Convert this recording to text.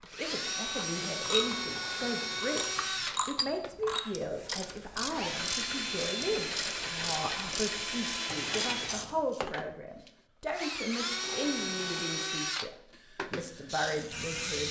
This episode have anything so rich, it makes me feel as if I wanted to join in. Oh, Albert, please do give us the whole program. Don't omit any living creature. Mr. Burridge was heard